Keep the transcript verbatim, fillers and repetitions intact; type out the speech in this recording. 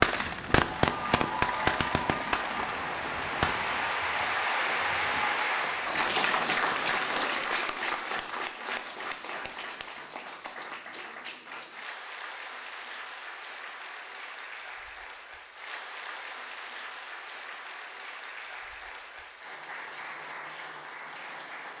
(no speech)